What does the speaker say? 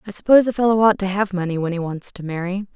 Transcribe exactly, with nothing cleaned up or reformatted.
I suppose a fellow ought to have money when he wants to marry.